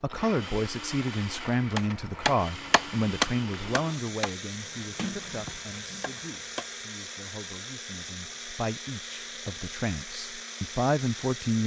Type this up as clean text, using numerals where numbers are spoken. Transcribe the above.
A colored boy succeeded in scrambling into the car, and when the train was well underway again, he was tripped up and seduced, to use the hobo euphemism, by each of the tramps. 5 and 14